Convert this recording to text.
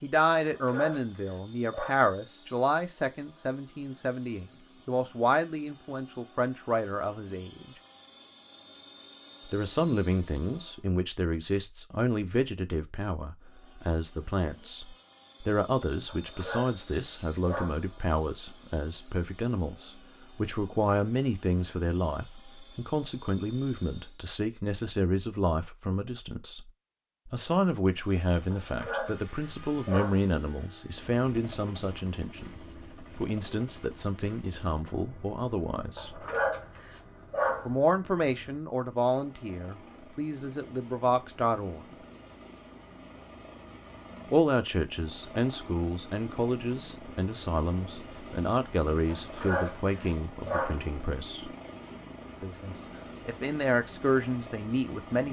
He died at Ermenonville, near Paris, July 2, 1778, the most widely influential French writer of his age. There are some living things in which there exists only vegetative power, as the plants. There are others which besides this have locomotive powers, as perfect animals, which require many things for their life, and consequently movement to seek necessaries of life from a distance. A sign of which we have in the fact that the principle of memory in animals is found in some such intention, for instance that something is harmful or otherwise. For more information or to volunteer, please visit LibriVox.org. All our churches and schools and colleges and asylums and art galleries feel the quaking of the printing press. If in their excursions they meet with many